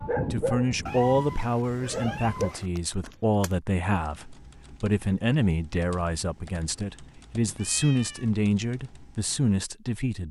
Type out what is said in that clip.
to furnish all the powers and faculties with all that they have. But if an enemy dare rise up against it, it is the soonest endangered, the soonest defeated.